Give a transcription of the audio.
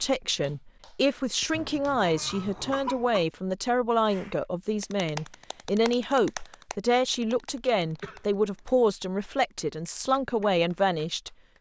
protection. If with shrinking eyes she had turned away from the terrible anger of these men, in any hope that ere she looked again they would have paused and reflected and slunk away and vanished,